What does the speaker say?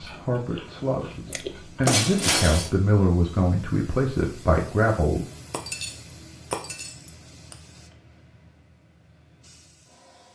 Harvard Slug. And in his account, the miller was going to replace it by gravel.